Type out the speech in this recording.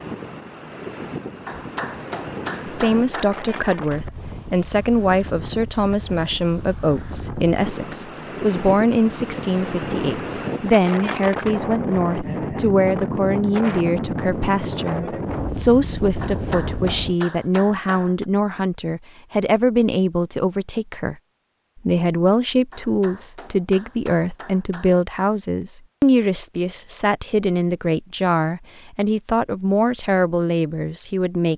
Famous Dr. Cudworth, and second wife of Sir Thomas Masham of Oates, in Essex, was born in 1658. Then Heracles went north to where the Coryneian deer took her pasture. So swift of foot was she that no hound nor hunter had ever been able to overtake her. They had well-shaped tools to dig the earth and to build houses. Eurystheus sat hidden in the great jar, and he thought of more terrible labors he would make